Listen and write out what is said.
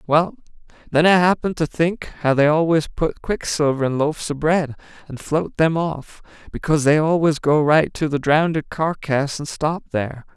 Well, then I happened to think how they always put quicksilver in loaves of bread and float them off, because they always go right to the drowned carcass and stop there.